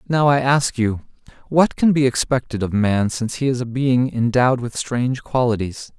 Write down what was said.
Now I ask you, what can be expected of man since he is a being endowed with strange qualities?